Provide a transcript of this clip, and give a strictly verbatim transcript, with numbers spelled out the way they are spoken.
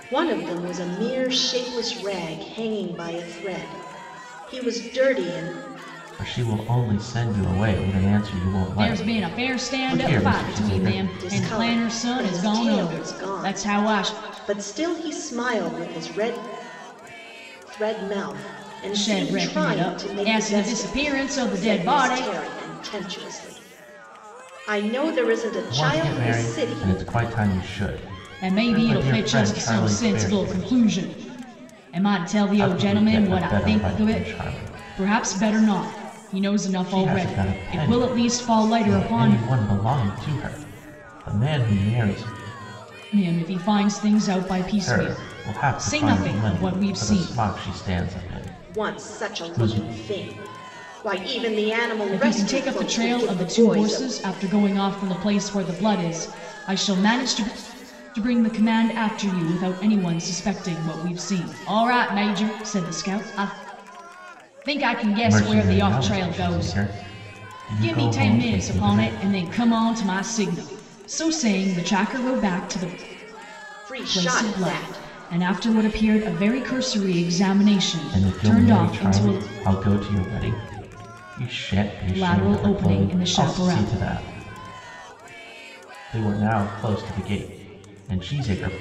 One of them was a mere shapeless rag hanging by a thread. He was dirty and... Or she will only send you away with an answer you won't like. There's been a fair stand-up fight between them, and Planter's son has gone over. That's how I... Sh but still he smiled with his red thread mouth, and seemed trying to make as to the disappearance of the dead body. Contemptuously. I know there isn't a child in the city. And it's quite time you should. And maybe it'll fetch us to some sensible conclusion. Am I to tell the old gentleman what I think of it? Perhaps better not. He knows enough already. It will at least fall lighter upon anyone belonging to her. The man who marries her. Him, if he finds things out by piecemeal. We'll have to say nothing of what we've seen. The smock she stands up in. Once such a looking thing. Why, even the animal rescue. If you can take up the trail of the two horses after going off from the place where the blood is, I shall manage to to bring the command after you without anyone suspecting what we've seen. All right, Major, said the scout. I think I can guess where the off trail goes. Give me ten minutes upon it, and then come on to my signal. So saying, the tracker rode back to the place of blood, and after what appeared a very cursory examination, turned off into a I'll go to your wedding. You shan't be lateral opening in the chaparral. I'll see to that. They were now close to the gate, and Cheesacre